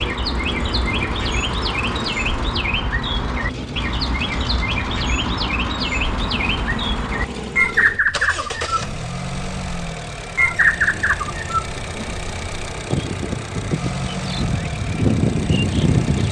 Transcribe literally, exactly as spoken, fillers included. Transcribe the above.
(no speech)